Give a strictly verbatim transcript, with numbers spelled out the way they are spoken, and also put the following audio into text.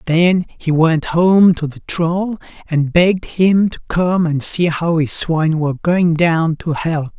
Then he went home to the troll and begged him to come and see how his swine were going down to hell.